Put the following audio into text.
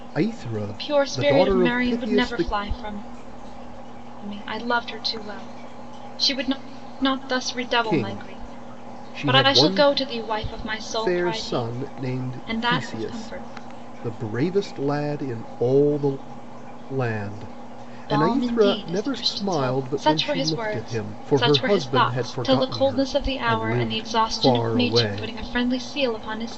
Aethra, the pure spirit of Marion would never fly from me. I loved her too well. She would not thus redouble my grief. But I shall go to thee, wife of my soul, fair son named Theseus, the bravest lad in all the land. And Aethra never smiled but when she looked at him, for her husband had forgotten her, till the coldness of the hour and the exhaustion of nature putting a friendly seal upon his